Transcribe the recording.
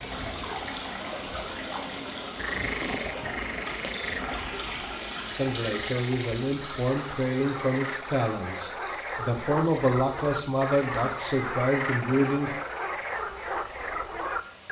And later Rivalind formed trailing from its talons, the form of a luckless mother duck surprised in brooding